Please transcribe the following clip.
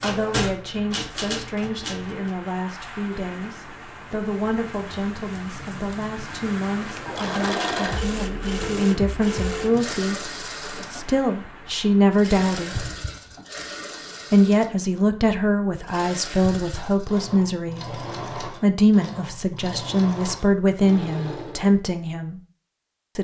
although we had changed so strangely in the last few days, though the wonderful gentleness of the last 2 months had melted him into indifference and cruelty, still she never doubted. And yet, as he looked at her with eyes filled with hopeless misery, a demon of suggestion whispered within him, tempting him.